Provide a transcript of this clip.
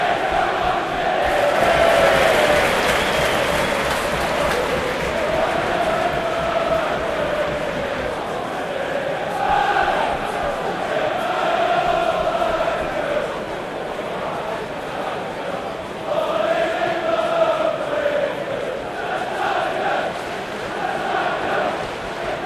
(no speech)